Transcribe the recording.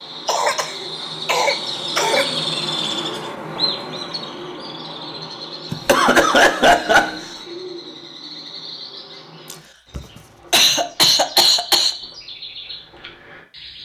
(no speech)